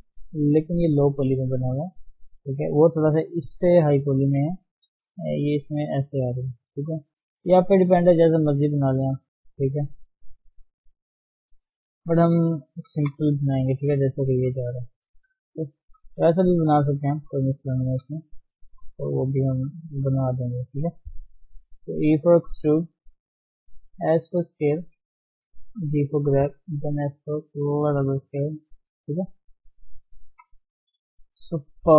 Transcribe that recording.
लेकिन ये लो पॉली में बना हुआ है, ठीक है। वो थोड़ा सा इससे हाई पॉली में है, ये इसमें ऐसे आ रही है, ठीक है। ये आप पे डिपेंड है, जैसे मर्जी बना लें, ठीक है। बट हम सिंपल बनाएंगे, ठीक है, जैसे कि ये जा रहा है, तो ऐसा भी बना सकते हैं हम, कोई मसला नहीं है इसमें, तो वो भी हम बना देंगे, ठीक है। तो E for extrude, S for scale, G for grab, then S for lower scale, ठीक है। So